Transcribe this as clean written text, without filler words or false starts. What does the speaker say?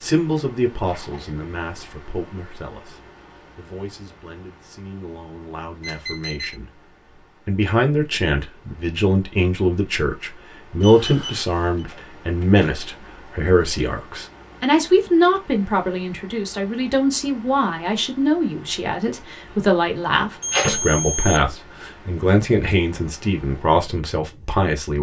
Symbols of the Apostles in the Mass for Pope Marcellus. The voices blended, singing alone, loud in affirmation. And behind their chant, the vigilant angel of the Church, militant, disarmed, and menaced her heresiarchs. And as we've not been properly introduced, I really don't see why I should know you, she added, with a light laugh. Scramble past, and glancing at Haynes and Stephen, crossed himself piously